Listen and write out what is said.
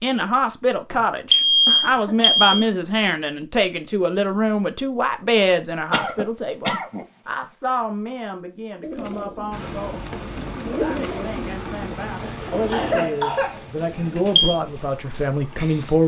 In the hospital cottage, I was met by Mrs. Harrington and taken to a little room with 2 white beds and a hospital table. I saw men begin to come up on the boat. All I will say is that I can go abroad without your family coming forward